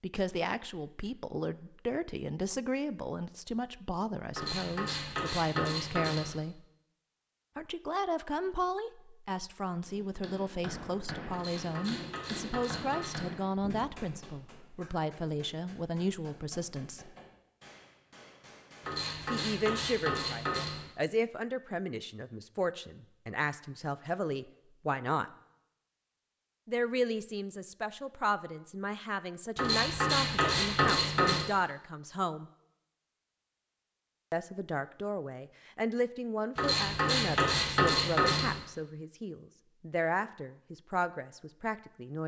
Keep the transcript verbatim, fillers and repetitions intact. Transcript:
because the actual people are dirty and disagreeable, and it's too much bother, I suppose," replied Rose carelessly. "Aren't you glad I've come, Polly?" asked Phronsie, with her little face close to Polly's own. "I suppose Christ had gone on that principle," replied Felicia, with unusual persistence. He even shivered a trifle, as if under premonition of misfortune, and asked himself heavily, why not? "There really seems a special providence in my having such a nice stock of it in the house when my daughter comes home." Of a dark doorway, and lifting one foot after another, slipped rubber taps over his heels. Thereafter his progress was practically noiseless.